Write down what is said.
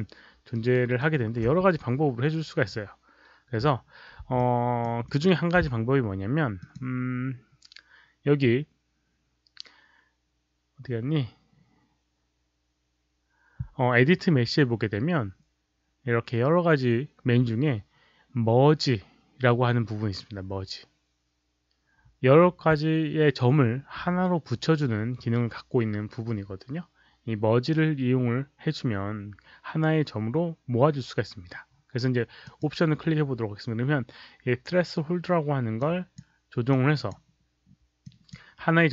존재를 하게 되는데 여러 가지 방법으로 해줄 수가 있어요. 그래서 그 중에 한 가지 방법이 뭐냐면 여기 어디 갔니? 에디트 메시에 보게 되면 이렇게 여러 가지 메뉴 중에 머지라고 하는 부분이 있습니다. 머지. 여러 가지의 점을 하나로 붙여주는 기능을 갖고 있는 부분이거든요. 이 머지를 이용을 해주면 하나의 점으로 모아줄 수가 있습니다. 그래서 이제 옵션을 클릭해 보도록 하겠습니다. 그러면 이 트레스 홀드라고 하는 걸 조정을 해서 하나의